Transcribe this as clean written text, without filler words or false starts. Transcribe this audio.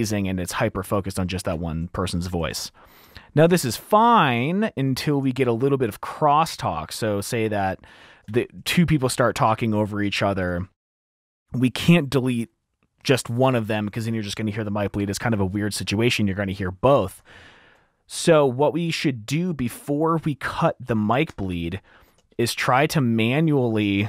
and it's hyper-focused on just that one person's voice. Now, this is fine until we get a little bit of crosstalk. So say that the two people start talking over each other. We can't delete just one of them because then you're just going to hear the mic bleed. It's kind of a weird situation. You're going to hear both. So what we should do before we cut the mic bleed is try to manually